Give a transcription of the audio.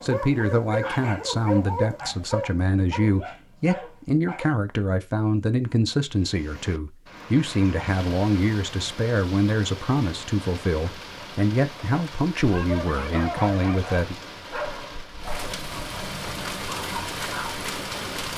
said Peter, though I cannot sound the depths of such a man as you. Yet in your character I found an inconsistency or two. You seem to have long years to spare when there's a promise to fulfill, and yet how punctual you were in calling with that